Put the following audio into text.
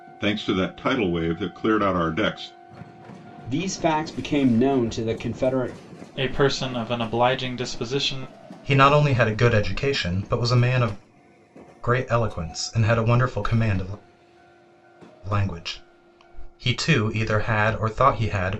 thanks to that tidal wave that cleared out our decks. These facts became known to the Confederate. A person of an obliging disposition. He not only had a good education, but was a man of great eloquence and had a wonderful command of language. He too either had or thought he had